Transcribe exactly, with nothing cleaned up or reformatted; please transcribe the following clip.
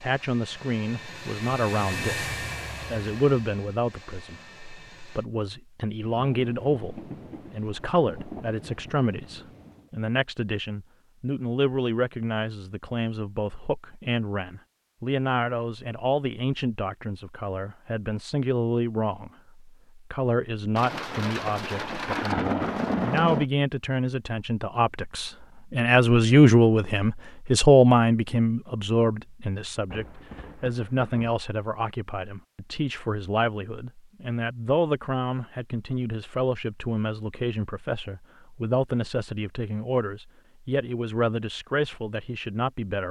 patch on the screen was not a round disc, as it would have been without the prism, but was an elongated oval, and was colored at its extremities. In the next edition, Newton liberally recognizes the claims of both Hooke and Wren. Leonardo's and all the ancient doctrines of color had been singularly wrong. Color is not in the object, but in the one. He now began to turn his attention to optics, and as was usual with him, his whole mind became absorbed in this subject, as if nothing else had ever occupied him, to teach for his livelihood, and that though the Crown had continued his fellowship to him as Lucasian professor, without the necessity of taking orders, yet it was rather disgraceful that he should not be better